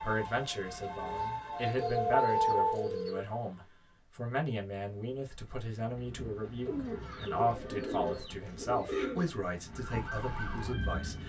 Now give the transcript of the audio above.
"Her adventure," said Balin. "It had been better to have holden you at home. For many a man weeneth to put his enemy to a rebuke, and oft it falleth to himself." "It is always right to take other people's advice,